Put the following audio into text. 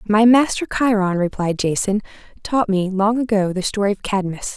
My master Chiron, replied Jason, taught me long ago the story of Cadmus.